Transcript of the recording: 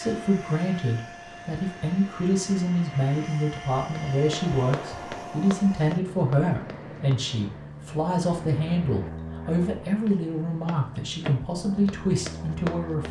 Take it for granted that if any criticism is made in the department where she works, it is intended for her, and she flies off the handle over every little remark that she can possibly twist into a